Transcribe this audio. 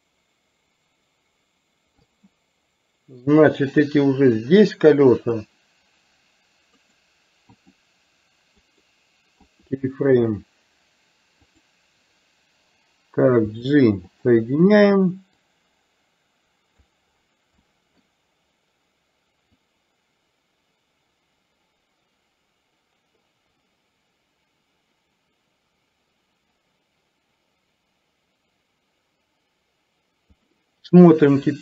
Значит, эти уже здесь колеса. Кейфрейм. Так, G соединяем. Смотрим теперь.